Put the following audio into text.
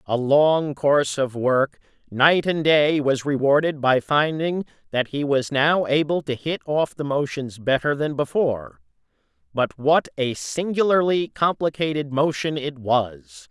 A long course of work, night and day, was rewarded by finding that he was now able to hit off the motions better than before. But what a singularly complicated motion it was!